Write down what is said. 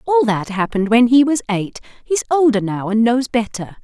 All that happened when he was 8. He's older now and knows better.